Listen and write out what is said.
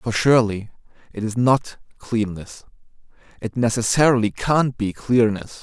For surely it is not cleanness. It necessarily can't be clearness.